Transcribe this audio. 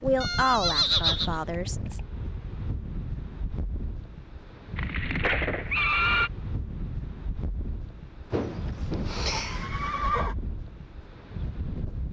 We'll all ask our fathers.